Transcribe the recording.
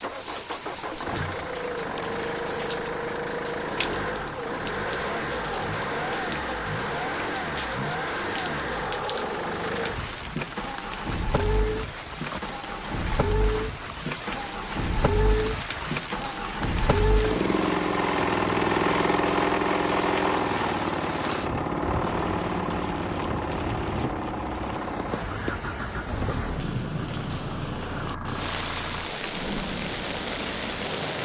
(no speech)